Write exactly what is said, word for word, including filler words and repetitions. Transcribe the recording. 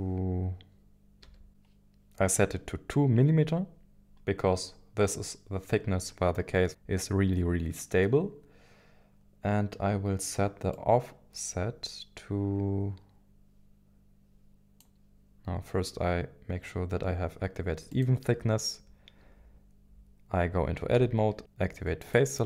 I set it to two millimeter because this is the thickness where the case is really, really stable. And I will set the offset to... Now first I make sure that I have activated even thickness. I go into edit mode, activate face